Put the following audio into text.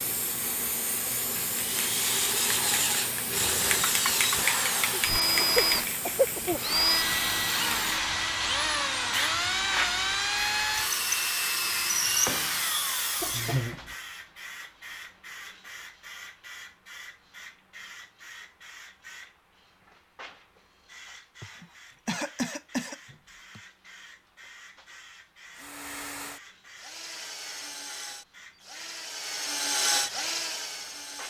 (no speech)